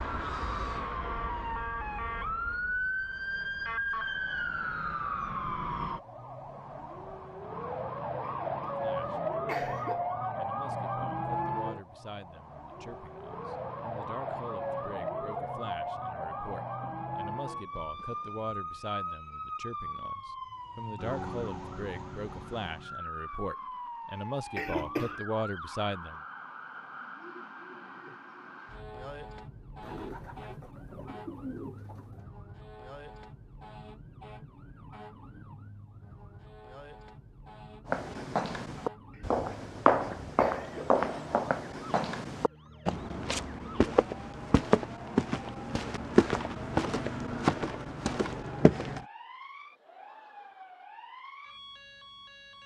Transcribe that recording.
Beside them were the chirping noise. In the dark hull of the brig broke a flash and a report, and a musket ball cut the water beside them with a chirping noise. From the dark hull of the brig broke a flash and a report, and a musket ball cut the water beside them.